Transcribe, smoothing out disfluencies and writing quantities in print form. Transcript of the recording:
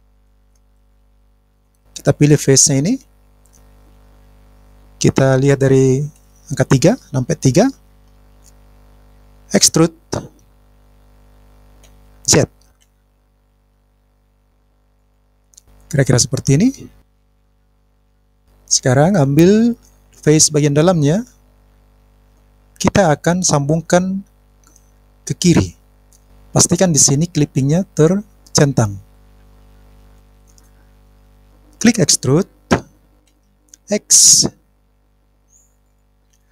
Kita pilih face-nya ini. Kita lihat dari angka 3 sampai 3. Extrude Z. Kira-kira seperti ini. Sekarang ambil face bagian dalamnya. Kita akan sambungkan ke kiri. Pastikan di sini clippingnya tercentang. Klik extrude X.